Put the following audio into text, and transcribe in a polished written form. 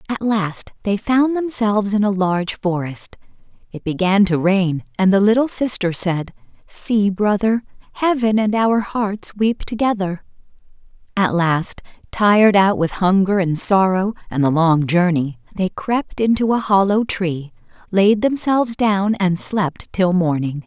At last, they found themselves in a large forest. It began to rain, and the little sister said, "See, brother, heaven and our hearts weep together." At last, tired out with hunger and sorrow and the long journey, they crept into a hollow tree, laid themselves down and slept till morning.